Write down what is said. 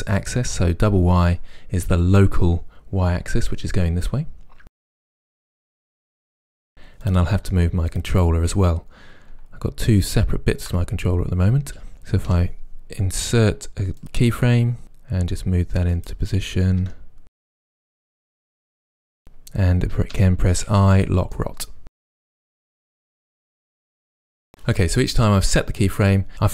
axis, so double y is the local y-axis, which is going this way. And I'll have to move my controller as well. I've got two separate bits to my controller at the moment. So if I insert a keyframe and just move that into position, and again press I, lock rot. Okay, so each time I've set the keyframe, I've